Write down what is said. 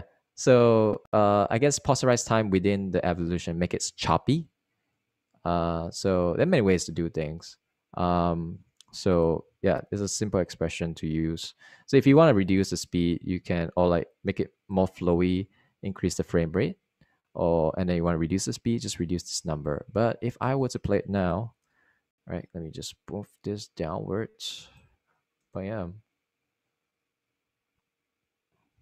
So I guess posterize time within the evolution make it choppy. So there are many ways to do things. So yeah, it's a simple expression to use. So if you want to reduce the speed, you can, or like make it more flowy, increase the frame rate, and then you want to reduce the speed, just reduce this number. But if I were to play it now, right, let me just move this downwards. Bam.